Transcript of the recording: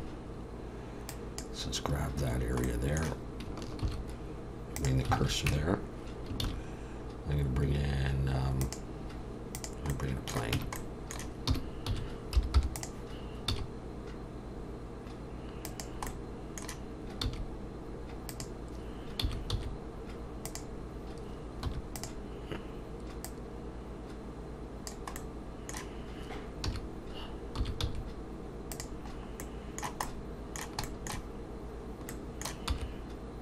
So let's grab that area there. Bring the cursor there. I'm going to bring in a plane.